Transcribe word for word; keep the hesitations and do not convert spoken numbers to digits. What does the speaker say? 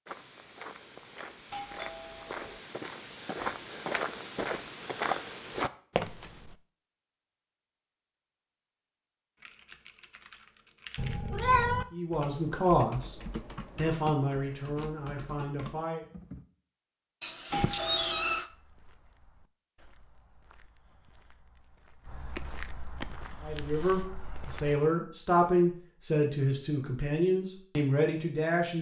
He was the cause. If on my return I find a fight. By the river, the sailor, stopping, said to his two companions, "I am ready to dash